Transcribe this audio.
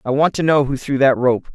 I want to know who threw that rope.